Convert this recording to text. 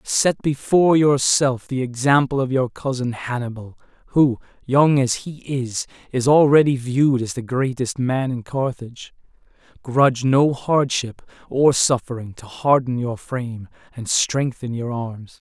Set before yourself the example of your cousin Hannibal, who, young as he is already viewed as the greatest man in Carthage. Grudge no hardship or suffering to harden your frame and strengthen your arms.